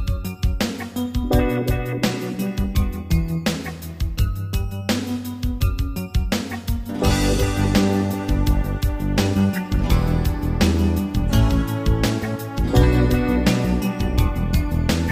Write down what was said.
(no speech)